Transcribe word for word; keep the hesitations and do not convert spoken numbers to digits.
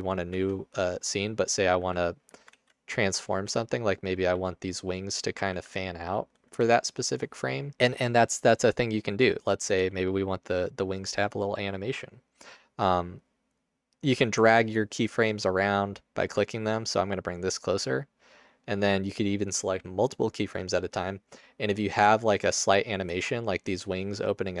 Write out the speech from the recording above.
want a new uh, scene, but say I want to transform something, like maybe I want these wings to kind of fan out for that specific frame, and and that's that's a thing you can do. Let's say maybe we want the the wings to have a little animation. Um, you can drag your keyframes around by clicking them. So I'm going to bring this closer, and then you could even select multiple keyframes at a time. And if you have like a slight animation, like these wings opening